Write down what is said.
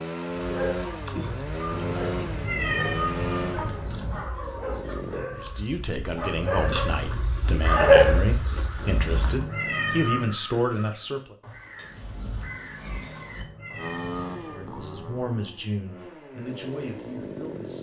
What orders do you take on getting home at night? Demanded Henry, interested. He had even stored enough surplus. It was as warm as June, and the joy of youth filled his